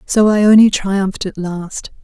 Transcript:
So I only triumphed at last,